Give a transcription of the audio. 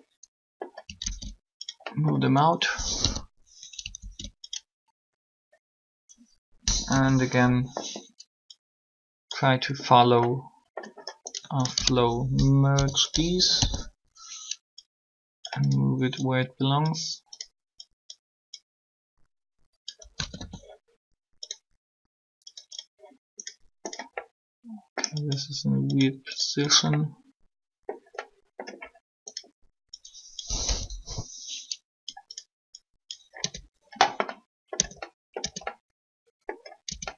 move them out, and again try to follow our flow. Merge these and move it where it belongs. Okay, this is in a weird position.